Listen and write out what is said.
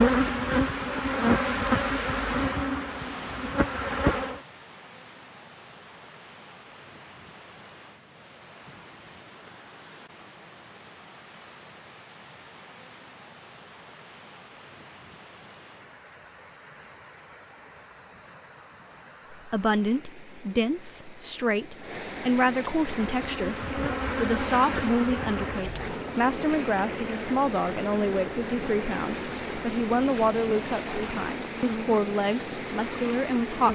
Abundant, dense, straight, and rather coarse in texture, with a soft, woolly undercoat. Master McGrath is a small dog and only weighed 53 pounds, but he won the Waterloo Cup 3 times. His forward legs, muscular and with hot